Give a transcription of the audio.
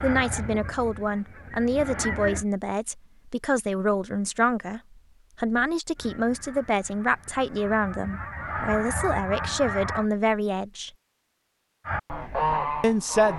The night had been a cold one, and the other 2 boys in the bed, because they were older and stronger, had managed to keep most of the bedding wrapped tightly around them, while little Eric shivered on the very edge. Finn said